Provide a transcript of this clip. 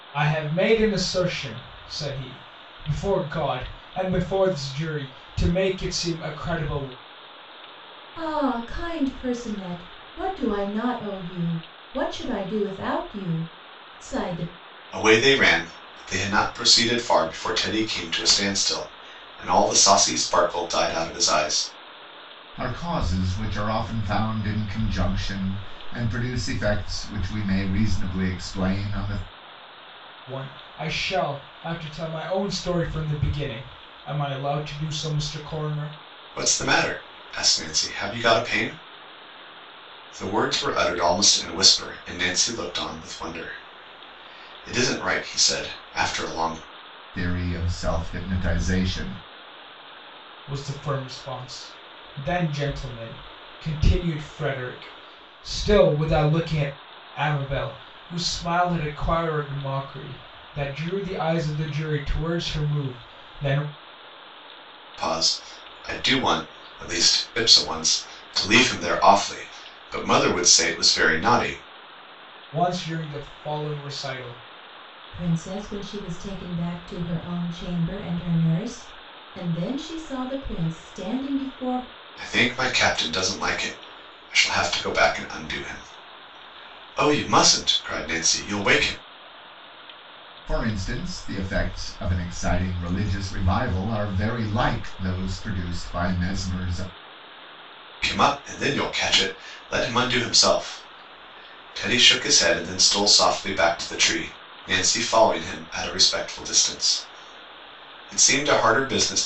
"I have made an assertion," said he, "before God and before this jury, to make it seem a credible one." "Ah, kind Percinet, what do I not owe you? What should I do without you?" sighed the Away they ran, but they had not proceeded far before Teddy came to a standstill, and all the saucy sparkle died out of his eyes. Are causes which are often found in conjunction, and produce effects which we may reasonably explain on the one. I shall have to tell my own story from the beginning. Am I allowed to do so, Mr. Coroner? "What's the matter?" asked Nancy. "Have you got a pain?" The words were uttered almost in a whisper, and Nancy looked on with wonder. "It isn't right," he said, after a long theory of self-hypnotization, was the firm response. "Then, gentlemen," continued Frederick, still without looking at Amabel, whose smile had acquired a mockery that drew the eyes of the jury towards her move, then pause. "I do want, at least Ipsa wants, to leave him there awfully, but Mother would say it was very naughty." Once during the following recital, Princess, when she was taken back to her own chamber and her nurse, and then she saw the prince standing before. "I think my captain doesn't like it. I shall have to go back and undo him." "Oh, you mustn't," cried Nancy. "You'll wake him." For instance, the effects of an exciting religious revival are very like those produced by mesmerism. "Pick him up, and then you'll catch it. Let him undo himself." Teddy shook his head and then stole softly back to the tree, Nancy following him at a respectful distance. It seemed a harder business